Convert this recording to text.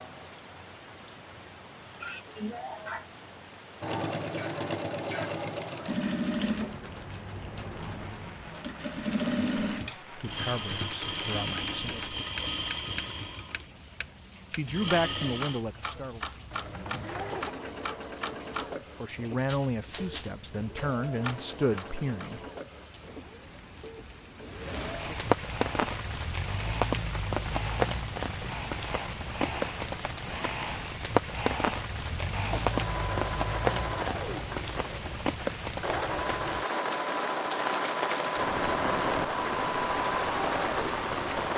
Cardboards around my snow. She drew back from the window like a startled, for she ran only a few steps, then turned and stood peering.